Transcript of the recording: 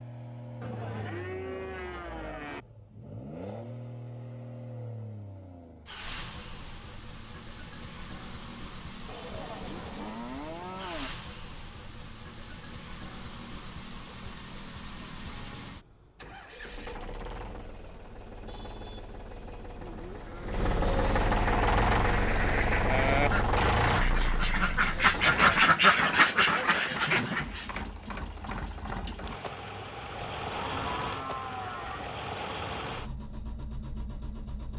(no speech)